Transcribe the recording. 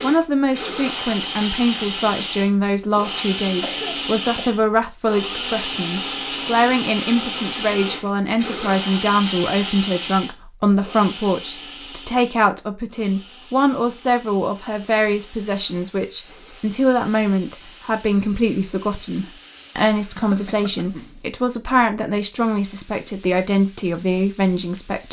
One of the most frequent and painful sights during those last 2 days was that of a wrathful expressman, glaring in impotent rage while an enterprising damsel opened her trunk on the front porch to take out or put in one or several of her various possessions which, until that moment, had been completely forgotten. Earnest conversation, it was apparent that they strongly suspected the identity of the avenging spectre.